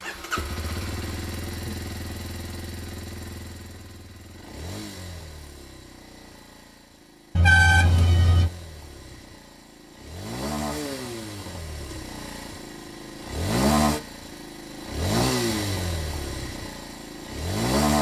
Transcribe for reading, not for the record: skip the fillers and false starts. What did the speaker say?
(no speech)